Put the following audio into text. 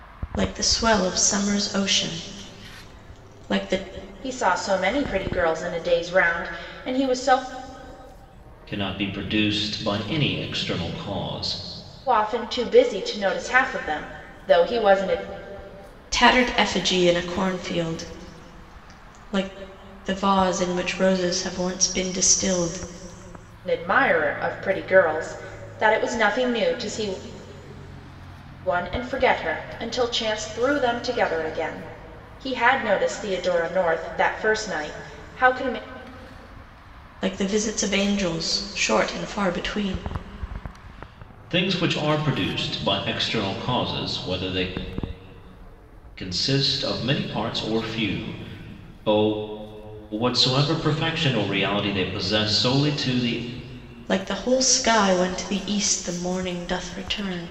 like the swell of summer's ocean, like the... He saw so many pretty girls in a day's round, and he was so... Cannot be produced by any external cause. Often too busy to notice half of them, though he wasn't a... tattered effigy in a cornfield, like the vase in which roses have once been distilled. An admirer of pretty girls, that it was nothing new to see one and forget her until chance threw them together again. He had noticed Theodora North that first night. How could it... like the visits of angels, short and far between. Things which are produced by external causes, whether they consist of many parts or few, whatsoever perfection or reality they possess solely to the... like the whole sky when to the east the morning doth return.